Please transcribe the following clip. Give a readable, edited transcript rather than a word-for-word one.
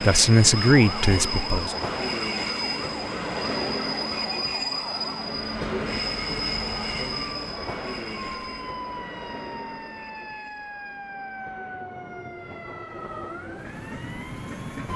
Dustinus agreed to this proposal.